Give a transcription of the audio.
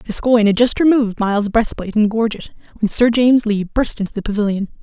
Gascoigne had just removed Myles's breastplate and gorget when Sir James Lee burst into the pavilion.